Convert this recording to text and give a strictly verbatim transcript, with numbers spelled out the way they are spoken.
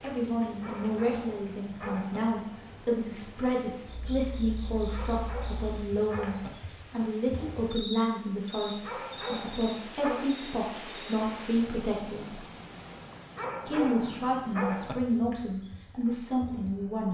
Every morning, the more restless thing comes down, there was a spread of glistening cold frost above the lowlands, and the little open lands in the forest, and above every spot not tree protected. Kim was sharpening in spring and autumn, and the something we wondered